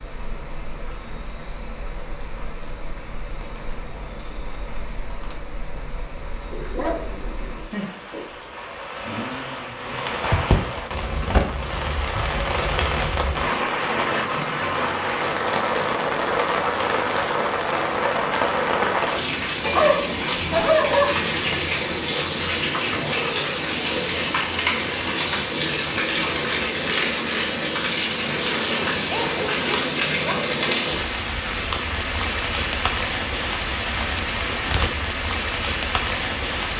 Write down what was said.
(no speech)